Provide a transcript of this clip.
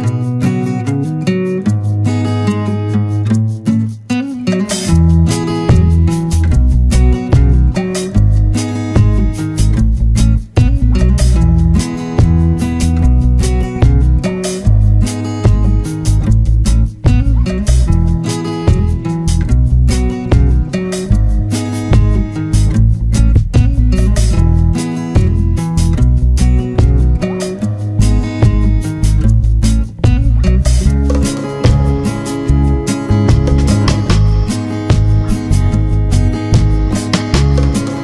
(no speech)